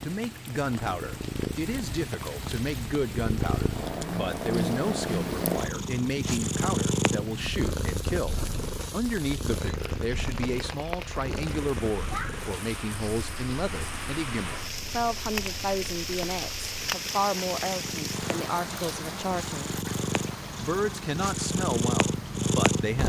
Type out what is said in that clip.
To make gunpowder. It is difficult to make good gunpowder, but there is no skill required in making powder that will shoot and kill. Underneath the bigger, there should be a small triangular board for making holes in leather and a gimbal. 1,200,000 bayonets have far more elephants than the Articles of a Charter. Birds cannot smell well, but they have